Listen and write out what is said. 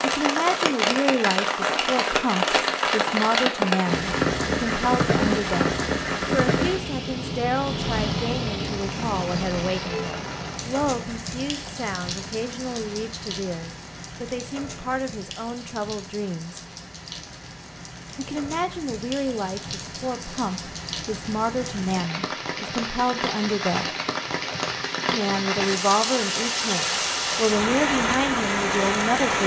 You can imagine a weary life with 4 pumps this moderate man is compelled to undergo. For a few seconds, Daryl tried vainly to recall what had awakened him. Low, confused sounds occasionally reached his ears, but they seemed part of his own troubled dreams. You can imagine the weary life this poor pump, this martyr to manner, is compelled to undergo. A man with a revolver in each hand, while the mirror behind him revealed another